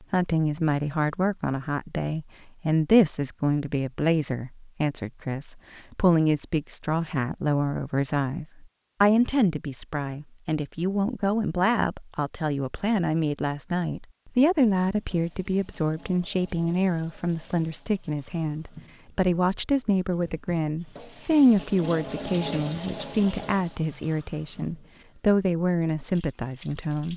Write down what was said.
"Hunting is mighty hard work on a hot day, and this is going to be a blazer," answered Chris, pulling his big straw hat lower over his eyes. "I intend to be spry, and if you won't go and blab, I'll tell you a plan I made last night." The other lad appeared to be absorbed in shaping an arrow from the slender stick in his hand, but he watched his neighbor with a grin, saying a few words occasionally which seemed to add to his irritation, though they were in a sympathizing tone.